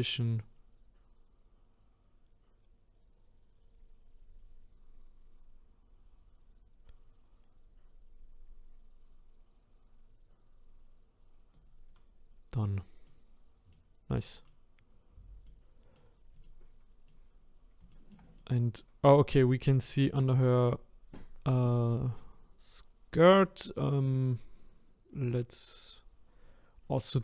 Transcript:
Edition. Done. Nice. And oh, okay, we can see under her skirt. Let's also